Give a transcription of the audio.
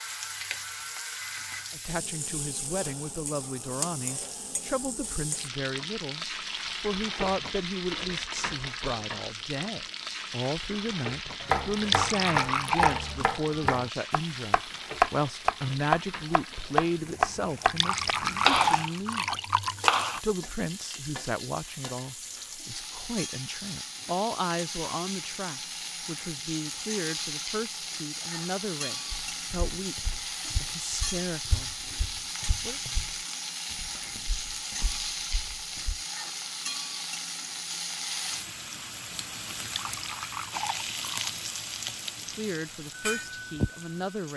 attaching to his wedding with the lovely Dorani, troubled the prince very little, for he thought that he would at least see his bride all day. All through the night, the women sang and danced before the Raja Indra, whilst a magic lute played of itself the most bewitchingly, till the prince, who sat watching it all, was quite entranced. All eyes were on the track, which was being cleared for the first feat of another race. Felt weak and hysterical. Cleared for the first heat of another race.